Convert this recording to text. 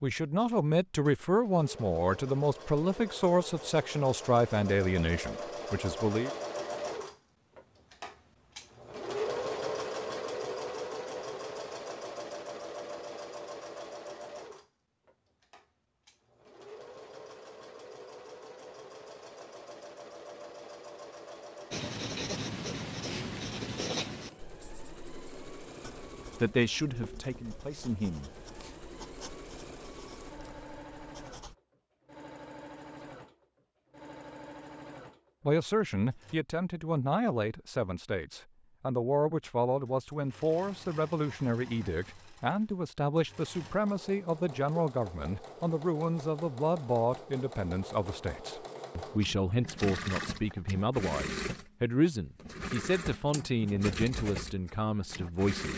We should not omit to refer once more to the most prolific source of sectional strife and alienation, which is believed that there should have taken place in him. By assertion, he attempted to annihilate 7 states, and the war which followed was to enforce the revolutionary edict and to establish the supremacy of the general government on the ruins of the blood-bought independence of the states. We shall henceforth not speak of him otherwise. Had risen, he said to Fantine in the gentlest and calmest of voices,